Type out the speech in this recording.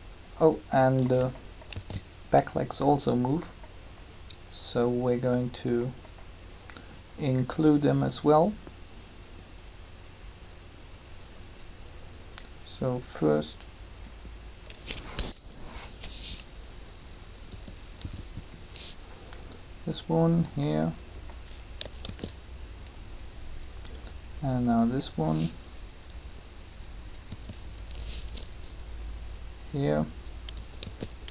Oh, and the back legs also move, so we're going to include them as well. So first this one here, and now this one here,